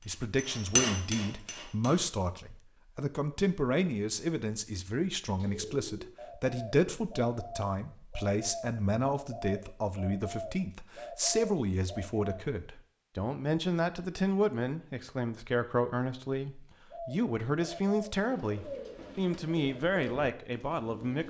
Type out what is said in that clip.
His predictions were indeed most startling, and the contemporaneous evidence is very strong and explicit that he did foretell the time, place, and manner of the death of Louis XV, several years before it occurred. "Don't mention that to the Tin Woodman," exclaimed the Scarecrow earnestly. "You would hurt his feelings terribly. Seemed to me very like a bottle of